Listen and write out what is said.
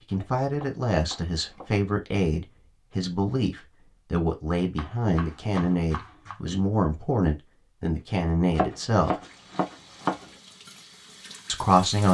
He confided at last to his favorite aide his belief that what lay behind the cannonade was more important than the cannonade itself. Crossing